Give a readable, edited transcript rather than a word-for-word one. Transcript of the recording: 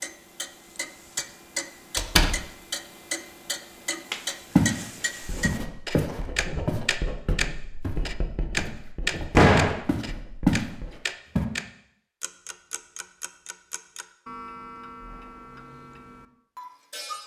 (no speech)